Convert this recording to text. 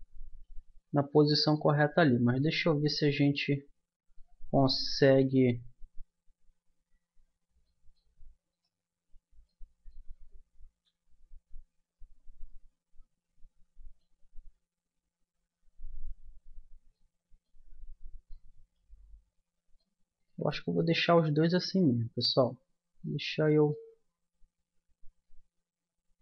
na posição correta ali. Mas deixa eu ver se a gente consegue eu acho que eu vou deixar os dois assim mesmo, pessoal. Deixa eu